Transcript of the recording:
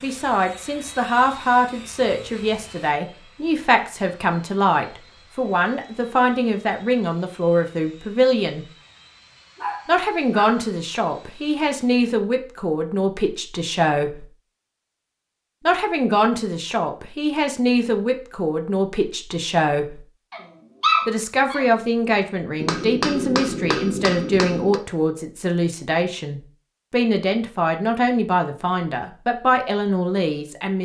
Besides, since the half-hearted search of yesterday, new facts have come to light. For one, the finding of that ring on the floor of the pavilion. Not having gone to the shop, he has neither whipcord nor pitch to show. Not having gone to the shop, he has neither whipcord nor pitch to show. The discovery of the engagement ring deepens the mystery instead of doing aught towards its elucidation. Been identified not only by the finder, but by Eleanor Lees and